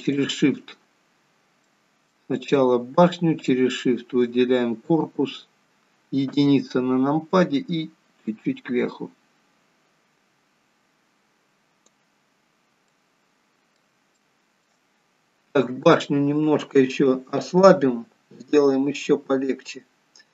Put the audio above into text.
через Shift. Сначала башню, через Shift выделяем корпус, единица на нампаде и чуть-чуть кверху. Так, башню немножко еще ослабим, сделаем еще полегче.